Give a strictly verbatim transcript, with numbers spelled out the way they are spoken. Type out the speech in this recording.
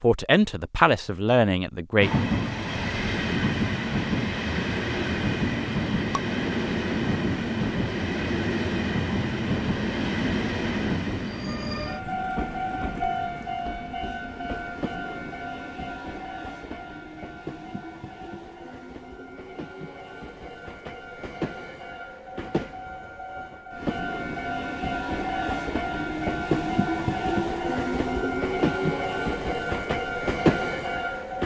For to enter the palace of learning at the great